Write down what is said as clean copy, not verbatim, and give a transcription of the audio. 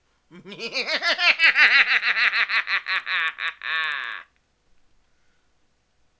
(no speech)